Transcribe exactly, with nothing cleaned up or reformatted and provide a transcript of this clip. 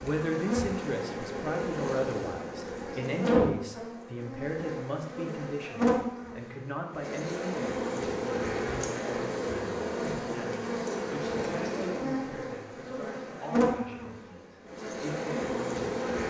Whether this interest was private or otherwise, in any case, the imperative must be conditional, and could not by any means be subordinate to the imperative of animals, naturals, which the categorical imperative prescribes to all rational beings, if they belong to it.